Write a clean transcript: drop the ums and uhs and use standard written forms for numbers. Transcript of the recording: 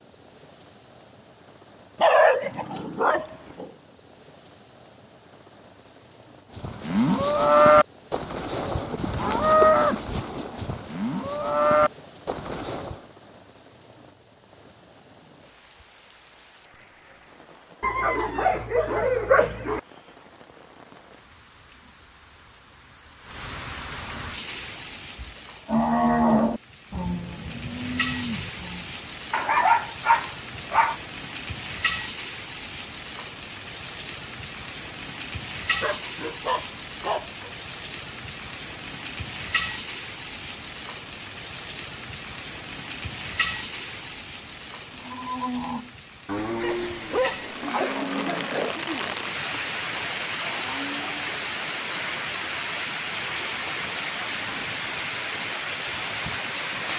(no speech)